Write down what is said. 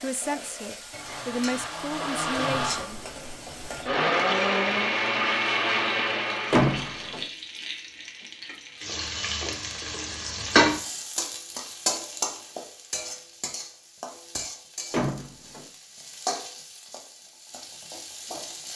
He was censored with the most cruel insinuation.